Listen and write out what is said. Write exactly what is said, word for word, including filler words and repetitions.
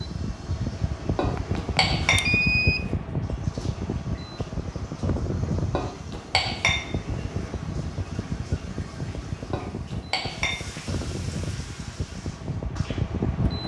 (no speech)